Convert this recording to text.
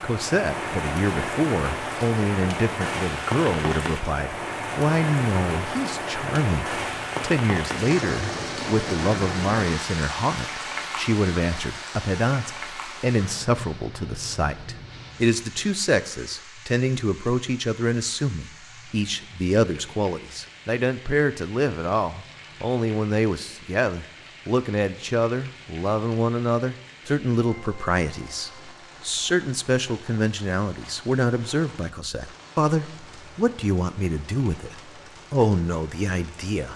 Cosette, but a year before, only an indifferent little girl would have replied, "Why, no, he's charming." 10 years later, with the love of Marius in her heart, she would have answered, "A pedant," and insufferable to the sight. It is the two sexes tending to approach each other and assuming each the other's qualities. They didn't appear to live at all, only when they was together, looking at each other, loving one another. Certain little proprieties, certain special conventionalities were not observed by Cosette. "Father, what do you want me to do with it?" "Oh no, the idea.